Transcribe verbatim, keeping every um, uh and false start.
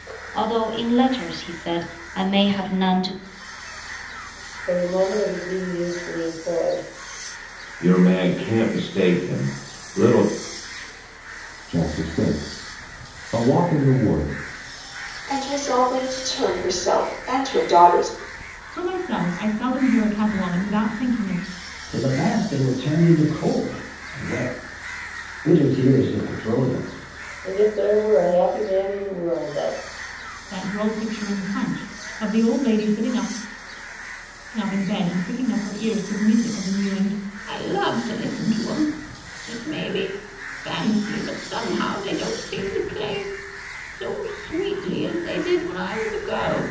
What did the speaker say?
Although in letters, he said, I may have none to... For the moment it was being used for the employed. Your man can't mistake him. Little... Chapter six. A walk in the wood. And Miss always turned herself and her daughters. For myself, I seldom hear a Catalan without thinking it. For the past, they were turned into cold and wet. Winter tears of petroleum. And if there were a happy man in the world, that... That droll picture in the punch of the old lady sitting up, up in bed and pricking up her ears to the music of the mewing. I love to listen to them. It may be fancy, but somehow they don't seem to play so sweetly as they did when I was a girl.